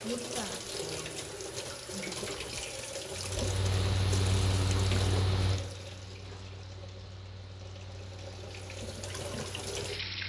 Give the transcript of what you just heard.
Lupa.